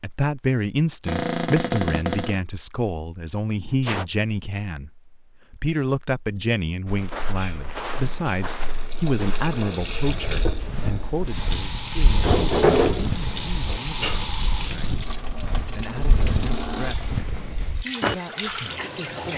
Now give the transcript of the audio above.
At that very instant Mr. Wren began to scold as only he and Jenny can. Peter looked up at Jenny and winked slyly. Besides, he was an admirable poacher, and quoted her as and added in the next breath, "Who was that with him?"